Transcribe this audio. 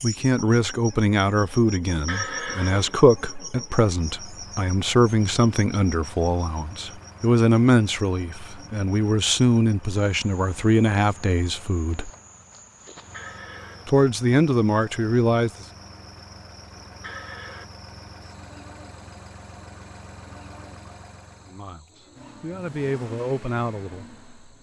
We can't risk opening out our food again, and as cook, at present, I am serving something under full allowance. It was an immense relief, and we were soon in possession of our 3.5 days' food. Towards the end of the march, we realized miles. We ought to be able to open out a little.